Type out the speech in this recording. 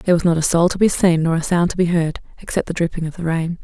There was not a soul to be seen nor a sound to be heard, except the dripping of the rain.